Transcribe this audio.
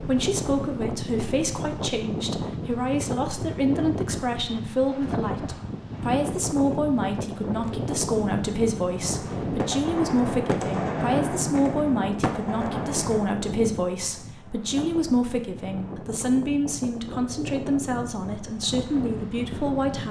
When she spoke of it, her face quite changed. Her eyes lost their indolent expression and filled with light. Try as the small boy might, he could not keep the scorn out of his voice. But Julie was more forgiving. The sunbeams seemed to concentrate themselves on it, and certainly the beautiful white